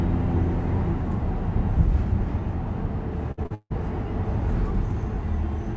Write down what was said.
(no speech)